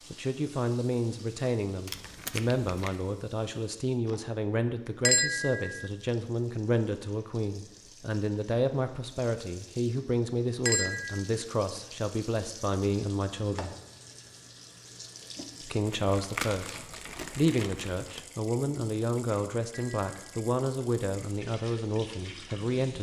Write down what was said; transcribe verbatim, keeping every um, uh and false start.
But should you find the means of retaining them, remember, my lord, that I shall esteem you as having rendered the greatest service that a gentleman can render to a queen. And in the day of my prosperity, he who brings me this order and this cross shall be blessed by me and my children. King Charles the First. Leaving the church, a woman and a young girl dressed in black, the one as a widow and the other as an orphan, have re-entered